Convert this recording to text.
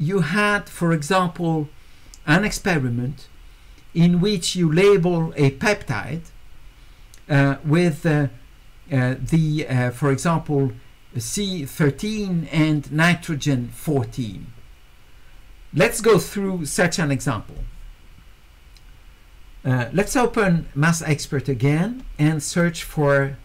you had, for example, an experiment in which you label a peptide with for example, C13 and nitrogen 14. Let's go through such an example. Let's open MassExpert again and search for